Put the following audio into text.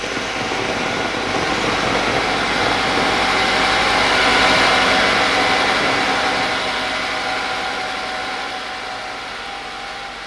(no speech)